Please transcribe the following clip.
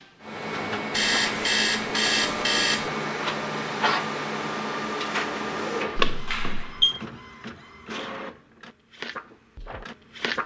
(no speech)